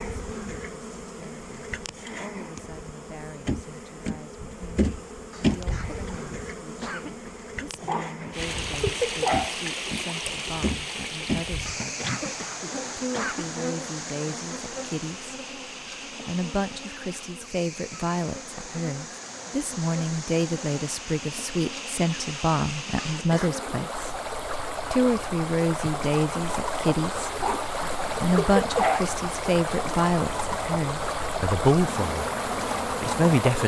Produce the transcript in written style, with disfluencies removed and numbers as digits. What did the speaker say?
All of a sudden, a barrier seemed to rise between me and the old friendliness which this man day-to-day street central bond and others with 2 or 3 rosy daisies at Kitty's, and a bunch of Christie's favorite violets at hers. This morning, David laid a sprig of sweet, scented balm at his mother's place. 2 or 3 rosy daisies at Kitty's, and a bunch of Christie's favorite violets at hers. The bullfrog is very definite.